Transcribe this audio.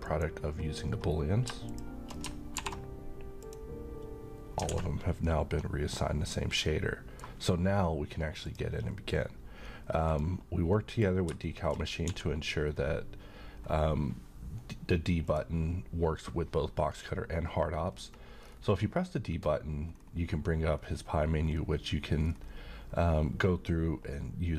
product of using the booleans. All of them have now been reassigned the same shader. So now we can actually get in and begin. We worked together with Decount Machine to ensure that the D button works with both Boxcutter and HardOps. So if you press the D button, you can bring up his pie menu, which you can go through and use